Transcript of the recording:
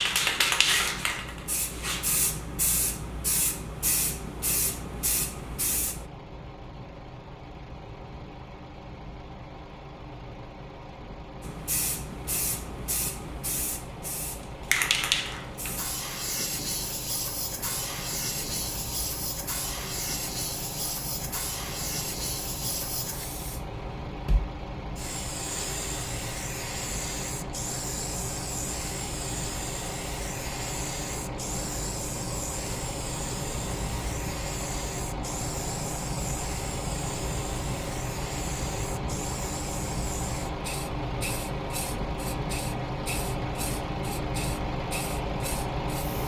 (no speech)